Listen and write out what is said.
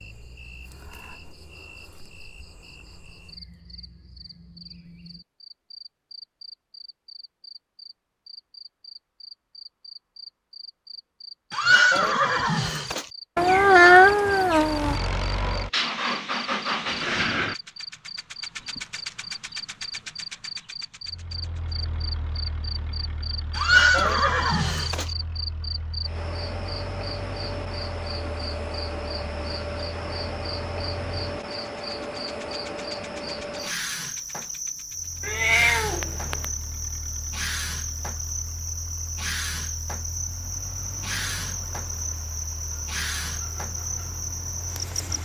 (no speech)